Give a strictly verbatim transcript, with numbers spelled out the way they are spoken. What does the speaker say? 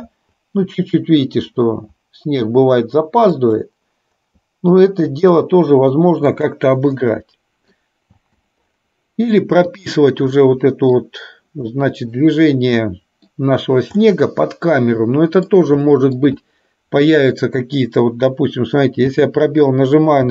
Ну, чуть-чуть видите, что снег бывает запаздывает. Но это дело тоже возможно как-то обыграть. Или прописывать уже вот это вот, значит, движение нашего снега под камеру. Но это тоже может быть, появятся какие-то, вот, допустим, смотрите, если я пробел нажимаю